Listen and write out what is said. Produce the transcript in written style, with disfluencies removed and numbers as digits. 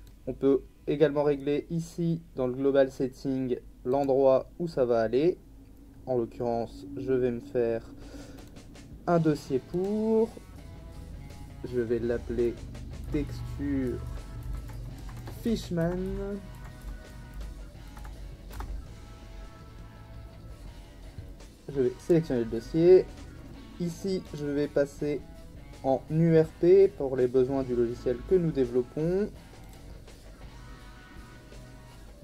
On peut également régler ici dans le Global Setting l'endroit où ça va aller. En l'occurrence, je vais me faire un dossier pour. Je vais l'appeler texture Fishman. Je vais sélectionner le dossier. Ici, je vais passer en URP pour les besoins du logiciel que nous développons.